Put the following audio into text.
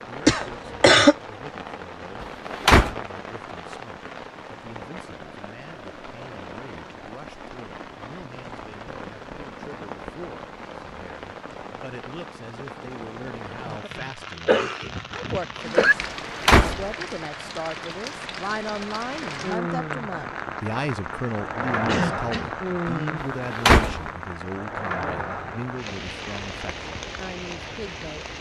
But it looks as if they were learning how fast to work. I worked for this. Sweated and I'd starved for this. Line on line and month after month. The eyes of Colonel Leonidas Talbot beamed with admiration of his old comrade, mingled with a strong affection. Chinese pig boat.